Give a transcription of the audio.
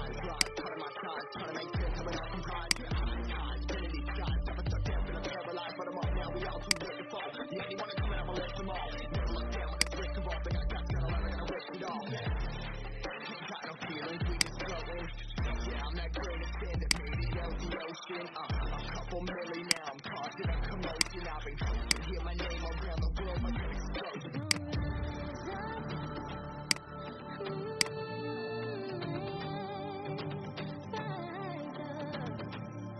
(no speech)